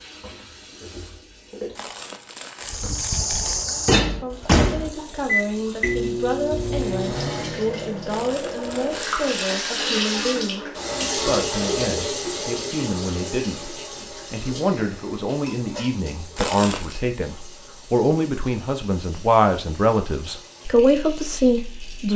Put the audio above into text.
From February discovering that his brother of England brought $1 and more silver of human beings. But then again, he had seen them when they didn't, and he wondered if it was only in the evening that arms were taken, or only between husbands and wives and relatives. Away from the sea,